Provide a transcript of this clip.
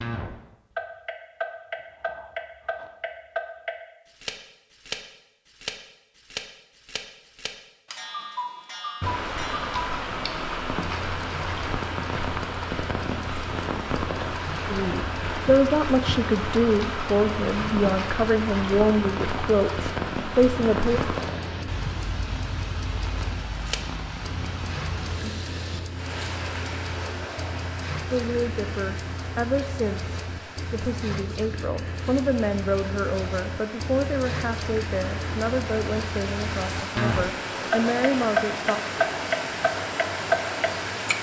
There was not much she could do for him beyond covering him warmly with quilts, placing a pillow. The Little Dipper. Ever since the preceding April, one of the men rowed her over, but before they were halfway there, another boat went sailing across the harbor, and Mary Margaret thought